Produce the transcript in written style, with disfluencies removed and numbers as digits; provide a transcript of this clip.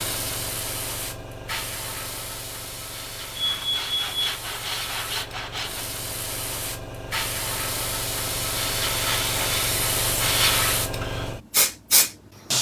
(no speech)